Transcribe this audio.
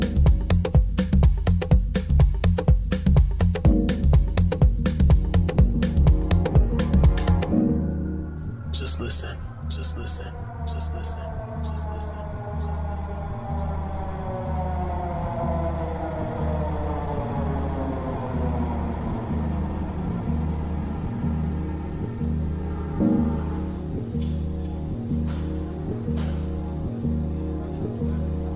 (no speech)